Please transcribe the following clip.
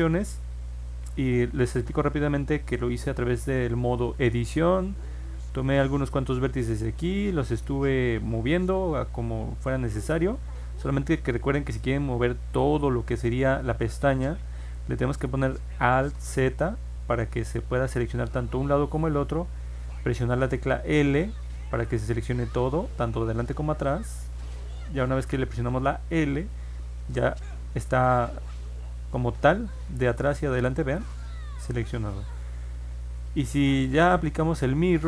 y les explico rápidamente que lo hice a través del modo edición. Tomé algunos cuantos vértices de aquí, los estuve moviendo a como fuera necesario. Solamente que recuerden que si quieren mover todo lo que sería la pestaña, le tenemos que poner Alt Z para que se pueda seleccionar tanto un lado como el otro, presionar la tecla L para que se seleccione todo, tanto adelante como atrás. Ya una vez que le presionamos la L, ya está como tal, de atrás y adelante, vean, seleccionado. Y si ya aplicamos el mirror,